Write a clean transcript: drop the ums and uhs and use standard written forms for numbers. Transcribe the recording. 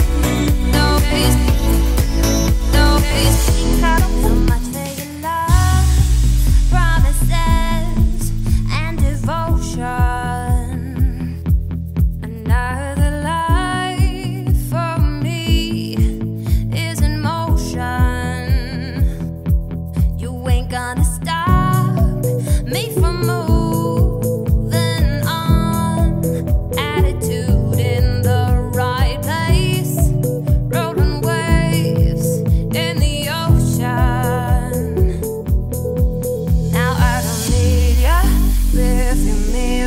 (no speech)